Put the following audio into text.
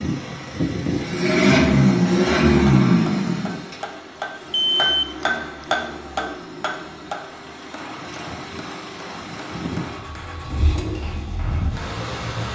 (no speech)